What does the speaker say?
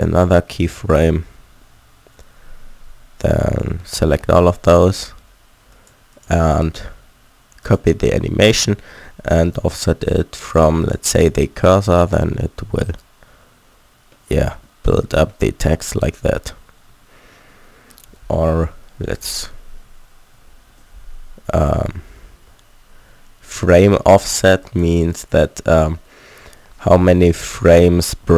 another keyframe, then select all of those and copy the animation and offset it from, let's say, the cursor, then it will build up the text like that. Or let's frame offset means that how many frames per